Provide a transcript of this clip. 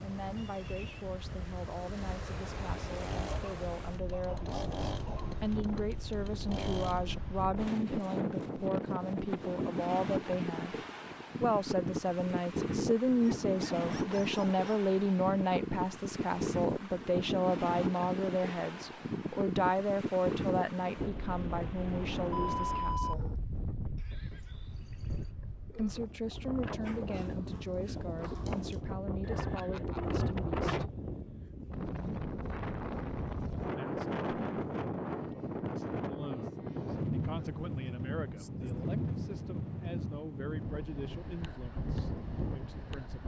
and then by great force they held all the knights of this castle Baskerville under their obedience, and in great service and truage, robbing and killing the poor common people of all that they had. Well, said the seven knights, sithen ye say so, there shall never lady nor knight pass this castle but they shall abide maugre their heads, or die therefore till that knight be come by whom we shall lose this castle. And Sir Tristram returned again unto Joyous Gard, and Sir Palomides followed the Questing Beast. Now alone, and consequently in America the elective system has no very prejudicial influence betwixt the principal